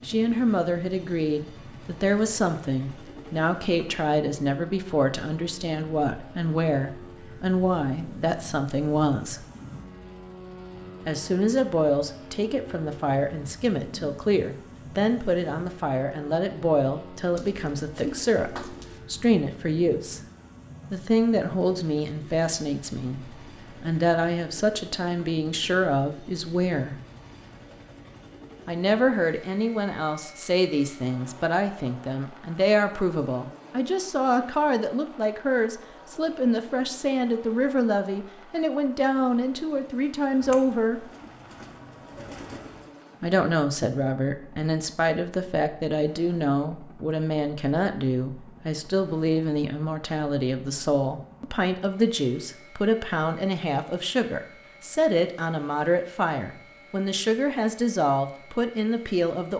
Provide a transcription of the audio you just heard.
She and her mother had agreed that there was something. Now Kate tried as never before to understand what and where and why that something was. As soon as it boils, take it from the fire and skim it till clear. Then put it on the fire and let it boil till it becomes a thick syrup. Strain it for use. The thing that holds me and fascinates me, and that I have such a time being sure of, is where. I never heard anyone else say these things, but I think them, and they are provable. I just saw a car that looked like hers slip in the fresh sand at the river levee, and it went down and 2 or 3 times over. I don't know, said Robert, and in spite of the fact that I do know what a man cannot do, I still believe in the immortality of the soul. A pint of the juice, put 1.5 pounds of sugar. Set it on a moderate fire. When the sugar has dissolved, put in the peel of the